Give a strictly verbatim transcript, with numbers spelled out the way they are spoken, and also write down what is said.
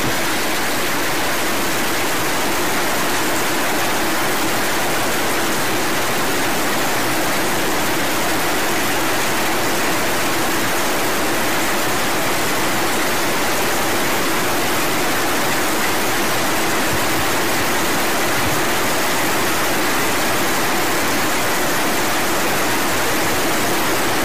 (no speech)